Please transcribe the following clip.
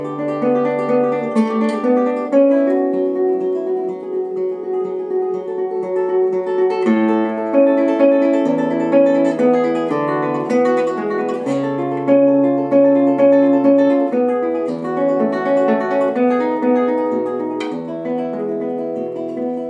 (no speech)